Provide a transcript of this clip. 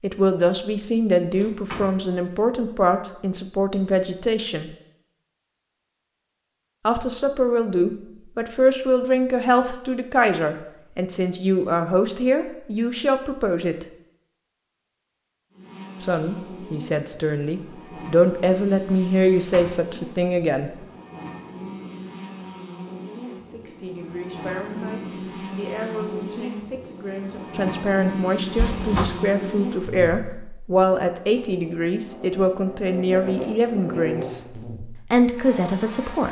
It will thus be seen that dew performs an important part in supporting vegetation. After supper will do, but first we'll drink a health to the Kaiser, and since you are host here, you shall propose it. Son, he said sternly, don't ever let me hear you say such a thing again. 60 degrees Fahrenheit, the air will retain 6 grains of transparent moisture to the square foot of air, while at 80 degrees it will contain nearly 11 grains. And Cosette of a support.